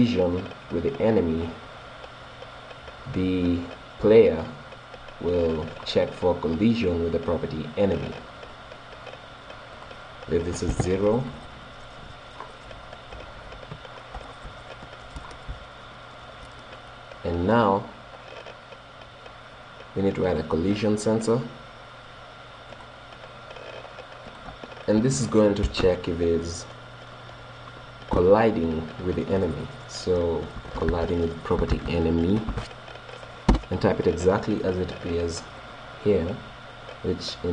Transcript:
with the enemy, the player will check for collision with the property enemy. If this is 0, and now we need to add a collision sensor, and this is going to check if it's colliding with the enemy. So colliding with property enemy, and type it exactly as it appears here, which